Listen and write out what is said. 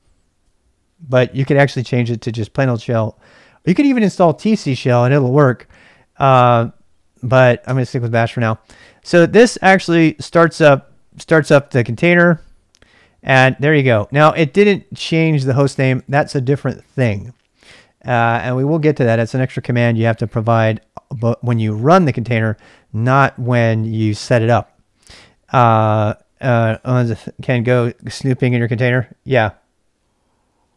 But you could actually change it to just plain old shell. You could even install TC shell and it'll work. But I'm going to stick with bash for now. So this actually starts up the container. And there you go. Now, it didn't change the host name. That's a different thing. And we will get to that. It's an extra command you have to provide when you run the container, not when you set it up. Can go snooping in your container? Yeah.